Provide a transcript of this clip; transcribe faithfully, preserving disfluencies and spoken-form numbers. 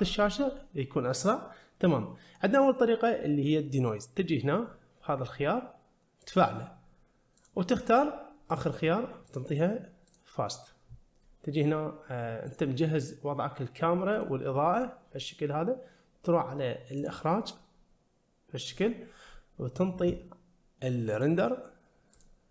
الشاشة يكون أسرع. تمام. عندنا أول طريقة اللي هي الدينويز، تجي هنا هذا الخيار تفعله وتختار آخر خيار تنطيها فاست. تجي هنا آه أنت مجهز وضعك الكاميرا والإضاءة بالشكل هذا، تروح على الإخراج بالشكل وتنطي الرندر